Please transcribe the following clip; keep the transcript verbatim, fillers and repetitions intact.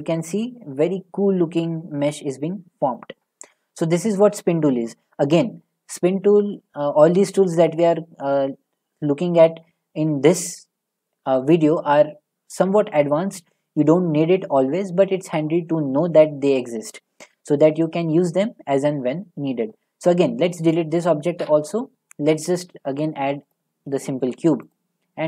You can see very cool looking mesh is being formed. So this is what spin tool is. Again, spin tool, uh, all these tools that we are uh, looking at in this uh, video are somewhat advanced. You don't need it always, but it's handy to know that they exist so that you can use them as and when needed. So again, let's delete this object also. Let's just again add the simple cube.